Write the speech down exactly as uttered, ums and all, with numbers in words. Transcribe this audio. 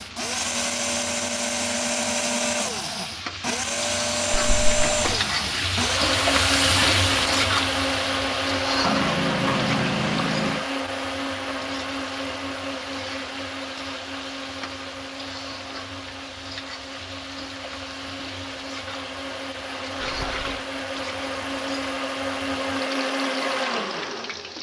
(no speech)